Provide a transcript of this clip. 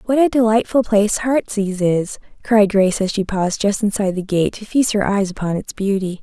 "What a delightful place Heartsease is!" cried Grace as she paused just inside the gate to feast her eyes upon its beauty.